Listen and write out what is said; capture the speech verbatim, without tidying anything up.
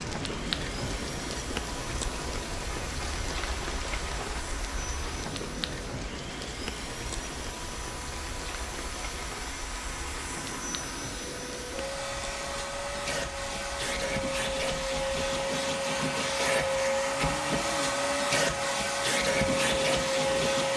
(no speech)